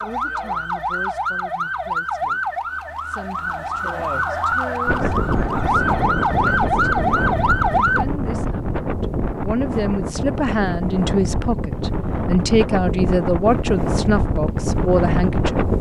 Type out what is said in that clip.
All the time the boys followed him closely, sometimes trailing his toes, and when this happened, one of them would slip a hand into his pocket and take out either the watch or the snuff box or the handkerchief.